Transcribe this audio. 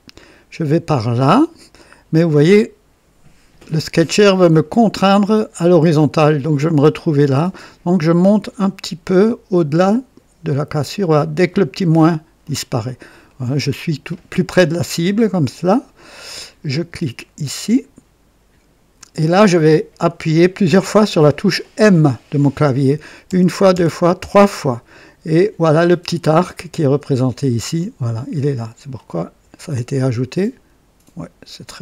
Je vais par là, mais vous voyez, le sketcher va me contraindre à l'horizontale, donc je vais me retrouver là. Donc je monte un petit peu au-delà de la cassure, voilà, dès que le petit moins disparaît. Voilà, je suis plus près de la cible, comme cela. Je clique ici. Et là, je vais appuyer plusieurs fois sur la touche M de mon clavier. 1 fois, 2 fois, 3 fois. Et voilà le petit arc qui est représenté ici. Voilà, il est là. C'est pourquoi ça a été ajouté. Ouais, c'est très